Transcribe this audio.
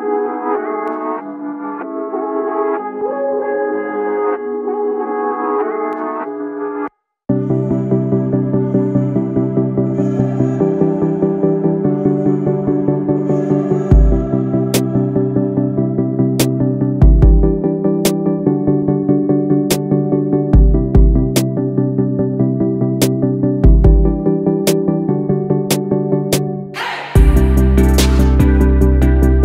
(no speech)